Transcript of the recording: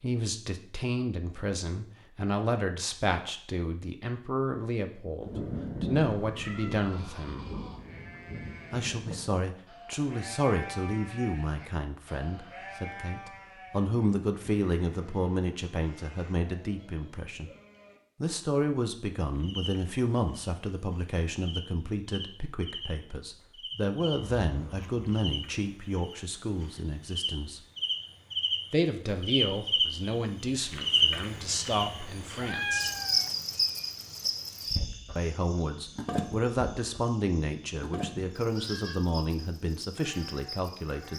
He was detained in prison, and a letter dispatched to the Emperor Leopold to know what should be done with him. "I shall be sorry, truly sorry to leave you, my kind friend," said Kate, on whom the good feeling of the poor miniature painter had made a deep impression. This story was begun within a few months after the publication of the completed Pickwick Papers. There were then a good many cheap Yorkshire schools in existence. The fate of Delille was no inducement for them to stop in France. Way homewards were of that desponding nature which the occurrences of the morning had been sufficiently calculated